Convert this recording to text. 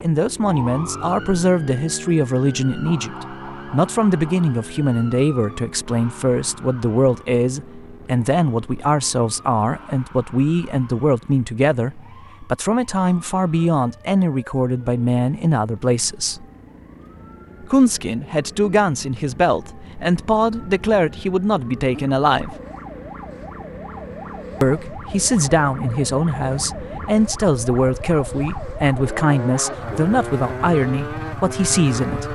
In those monuments are preserved the history of religion in Egypt, not from the beginning of human endeavor to explain first what the world is, and then what we ourselves are, and what we and the world mean together, but from a time far beyond any recorded by man in other places. Coonskin had 2 guns in his belt, and Pod declared he would not be taken alive. He sits down in his own house and tells the world carefully and with kindness, though not without irony, what he sees in it.